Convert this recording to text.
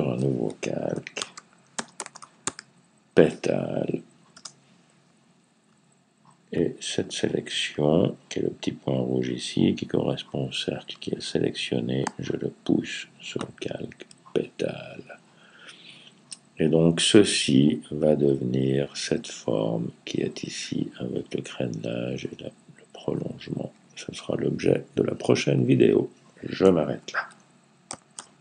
Un nouveau calque. Pétale. Et cette sélection, qui est le petit point rouge ici, qui correspond au cercle qui est sélectionné, je le pousse sur le calque pétale. Et donc ceci va devenir cette forme qui est ici avec le crénelage et le prolongement. Ce sera l'objet de la prochaine vidéo. Je m'arrête là.